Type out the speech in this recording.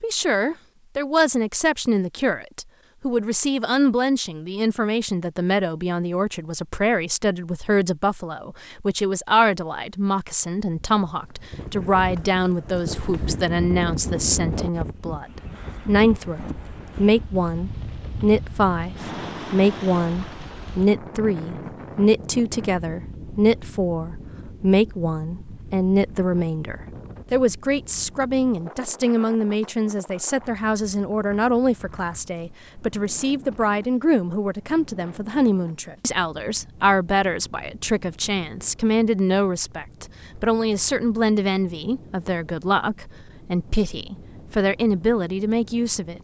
Be sure there was an exception in the curate, who would receive unblenching the information that the meadow beyond the orchard was a prairie studded with herds of buffalo, which it was our delight, moccasined and tomahawked, to ride down with those whoops that announced the scenting of blood. 9th row. Make 1, knit 5, make 1, knit 3, knit 2 together, knit 4, make 1, and knit the remainder. There was great scrubbing and dusting among the matrons as they set their houses in order not only for Class Day, but to receive the bride and groom who were to come to them for the honeymoon trip. These elders, our betters by a trick of chance, commanded no respect, but only a certain blend of envy of their good luck and pity for their inability to make use of it.